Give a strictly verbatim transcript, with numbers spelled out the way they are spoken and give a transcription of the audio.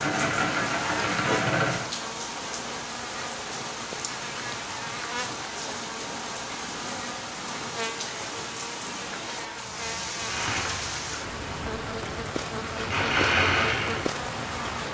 (no speech)